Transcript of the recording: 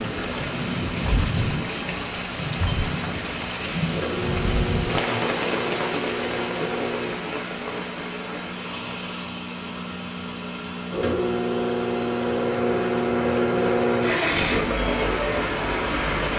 (no speech)